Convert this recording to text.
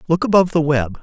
Look above the web.